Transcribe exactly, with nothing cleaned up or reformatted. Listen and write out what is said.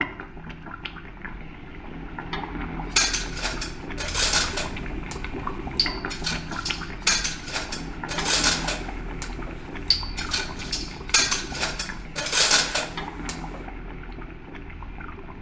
(no speech)